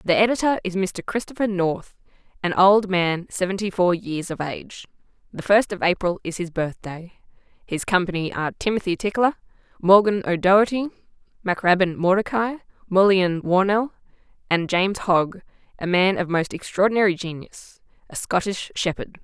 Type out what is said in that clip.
The editor is Mr. Christopher North, an old man, 74 years of age. The 1st of April is his birthday. His company are Timothy Tickler, Morgan O'Doherty, Macrabin Mordecai, Mullion Warnell, and James Hogg, a man of most extraordinary genius, a Scottish shepherd.